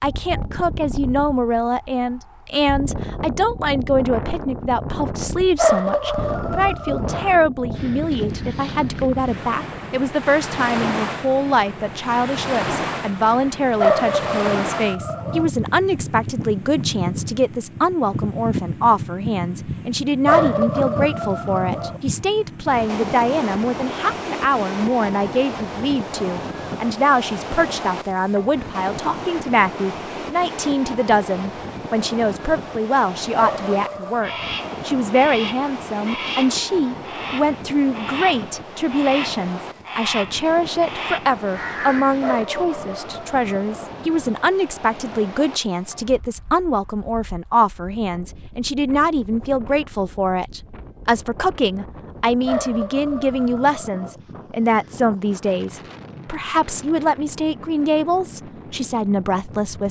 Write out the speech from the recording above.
I can't cook, as you know, Marilla, and I don't mind going to a picnic without puffed sleeves so much, but I'd feel terribly humiliated if I had to go without a bath. It was the first time in her whole life that childish lips had voluntarily touched Marilla's face. It was an unexpectedly good chance to get this unwelcome orphan off her hands, and she did not even feel grateful for it. He stayed playing with Diana more than half an hour more than I gave him leave to, and now she's perched out there on the woodpile talking to Matthew, 19 to the dozen, when she knows perfectly well she ought to be at her work. She was very handsome, and she went through great tribulations. I shall cherish it forever among my choicest treasures. Here was an unexpectedly good chance to get this unwelcome orphan off her hands, and she did not even feel grateful for it. As for cooking, I mean to begin giving you lessons in that some of these days. Perhaps you would let me stay at Green Gables? She said in a breathless whisper.